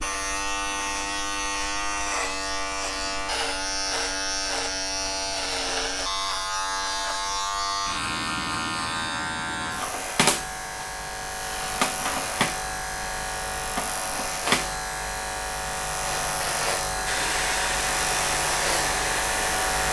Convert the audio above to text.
(no speech)